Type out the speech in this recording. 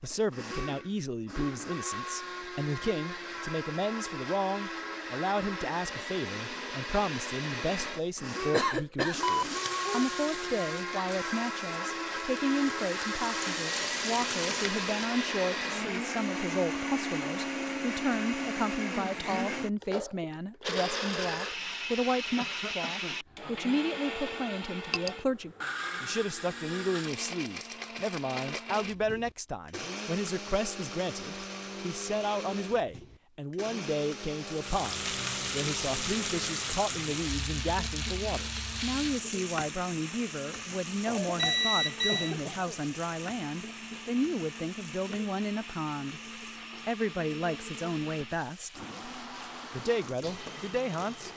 The servant can now easily prove his innocence, and the king, to make amends for the wrong, allowed him to ask a favor, and promised him the best place in the court that he could wish for. On the fourth day, while at Natchez, taking in freight and passengers, Walker, who had been on shore to see some of his old customers, returned accompanied by a tall, thin-faced man, dressed in black, with a white neckcloth, which immediately proclaimed him to be a clergyman. "You should have stuck the needle in your sleeve. Never mind, I'll do better next time." When his request was granted, he set out on his way, and one day came to a pond, where he saw 3 fishes caught in the reeds and gasping for water. Now you see why Brownie Beaver would no more have thought of building his house on dry land than you would think of building one in a pond. Everybody likes his own way best. "Good day, Gretel." "Good day, Hans."